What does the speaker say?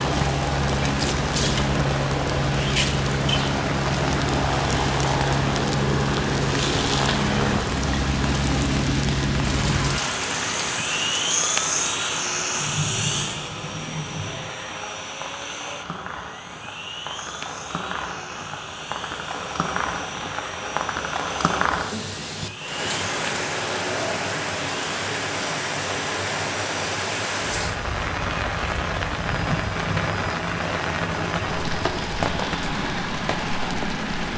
(no speech)